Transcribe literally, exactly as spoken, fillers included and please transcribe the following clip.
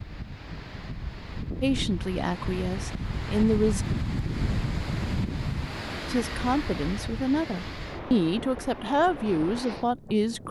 patiently acquiesce in the result his confidence with another. Me to accept her views of what is